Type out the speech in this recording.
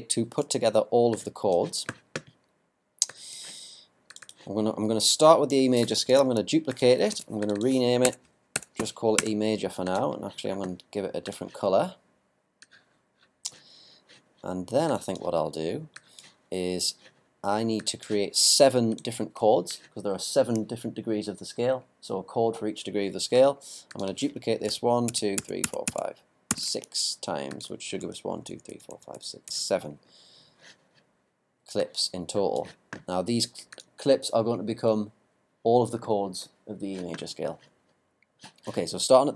to put together all of the chords. I'm going to start with the E major scale. I'm going to duplicate it. I'm going to rename it. Just call it E major for now. And actually I'm going to give it a different colour. And then I think what I'll do is I need to create 7 different chords, because there are 7 different degrees of the scale. So a chord for each degree of the scale. I'm going to duplicate this 1, 2, 3, 4, 5, 6 times, which should give us 1, 2, 3, 4, 5, 6, 7 clips in total. Now these clips are going to become all of the chords of the E major scale. Okay, so starting at